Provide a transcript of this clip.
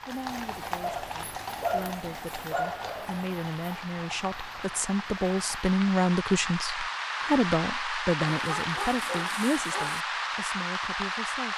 The man with the gold hat landed the table and made an imaginary shot that sent the ball spinning round the cushions. Had a doll, but then it was emphatically Melissa's doll, a smaller copy of herself.